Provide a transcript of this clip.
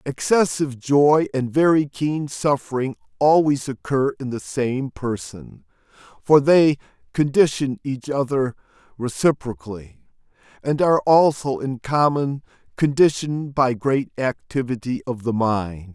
Excessive joy and very keen suffering always occur in the same person, for they condition each other reciprocally, and are also in common conditioned by great activity of the mind.